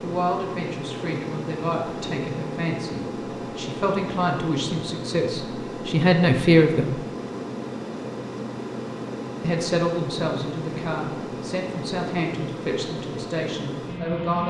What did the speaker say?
The wild, adventurous freak of their life had taken her fancy. She felt inclined to wish them success. She had no fear of them. They had settled themselves into the car, sent from Southampton to fetch them to the station. They were gone